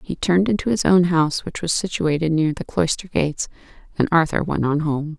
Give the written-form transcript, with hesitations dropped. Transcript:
He turned into his own house, which was situated near the cloister gates, and Arthur went on home.